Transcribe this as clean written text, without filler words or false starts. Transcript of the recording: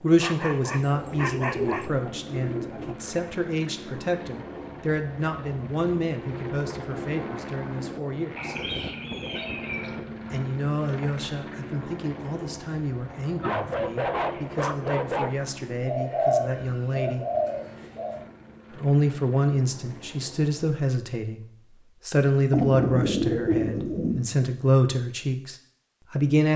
Grushenka was not easily to be approached, and, except her aged protector, there had not been one man who could boast of her favours during those 4 years. "And you know, Alyosha, I've been thinking all this time you were angry with me because of the day before yesterday, because of that young lady." But only for one instant. She stood as though hesitating. Suddenly the blood rushed to her head and sent a glow to her cheeks. "I began